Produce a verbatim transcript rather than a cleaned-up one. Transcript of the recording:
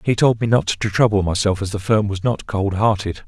He told me not to trouble myself as the firm was not cold-hearted.